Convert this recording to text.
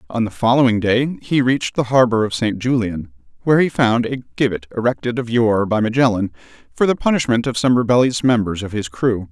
On the following day he reached the harbor of St. Julian, where he found a gibbet erected of yore by Magellan for the punishment of some rebellious members of his crew.